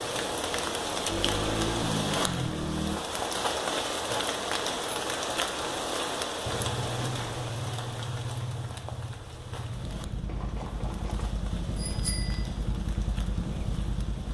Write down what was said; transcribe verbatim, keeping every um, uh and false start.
(no speech)